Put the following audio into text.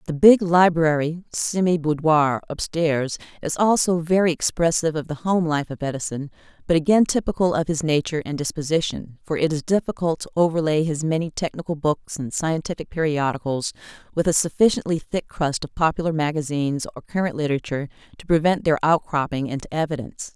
The big library, semi-boudoir upstairs, is also very expressive of the home life of Edison, but again typical of his nature and disposition, for it is difficult to overlay his many technical books and scientific periodicals with a sufficiently thick crust of popular magazines or current literature to prevent their outcropping into evidence.